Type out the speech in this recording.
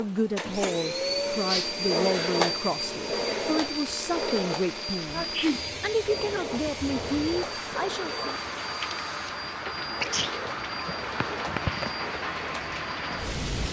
good at all," cried the Wolverine crossly, for it was suffering great pain. "And if you cannot get me free, I shall